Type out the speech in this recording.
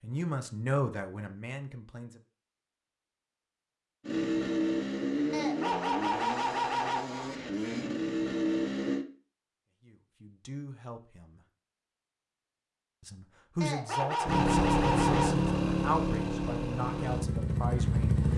And you must know that when a man complains of if you do help him, who's exalted himself and outraged by the knockouts in the prize ring,